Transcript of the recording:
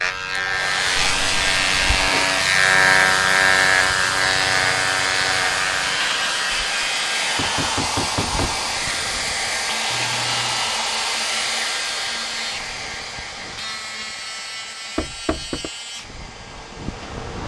(no speech)